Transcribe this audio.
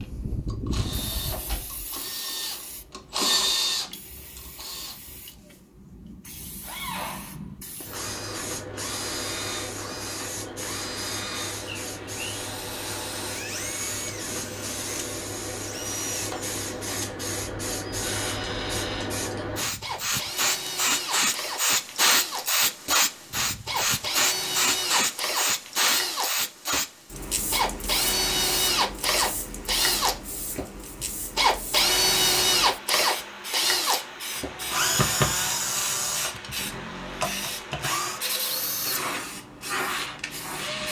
(no speech)